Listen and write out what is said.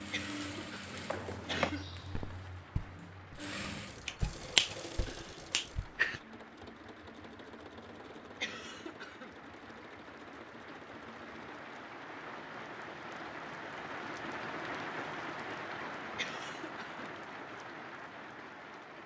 (no speech)